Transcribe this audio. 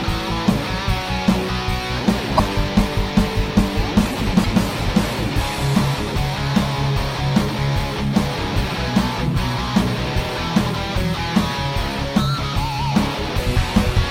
(no speech)